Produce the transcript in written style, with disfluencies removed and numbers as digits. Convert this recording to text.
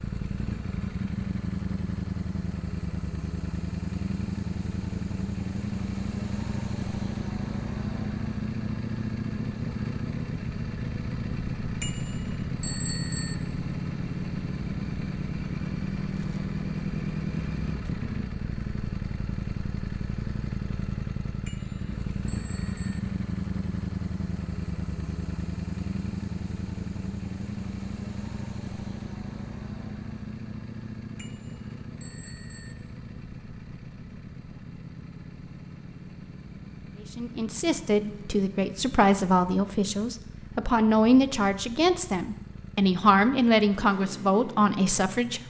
Insisted, to the great surprise of all the officials, upon knowing the charge against them. Any harm in letting Congress vote on a suffrage